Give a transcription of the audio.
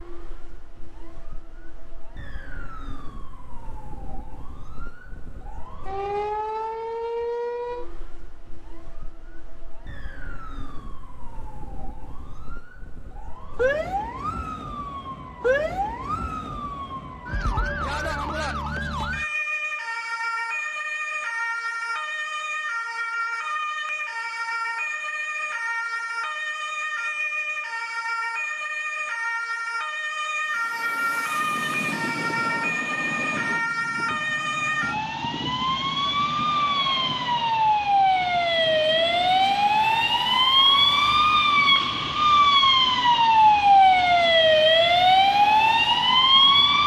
(no speech)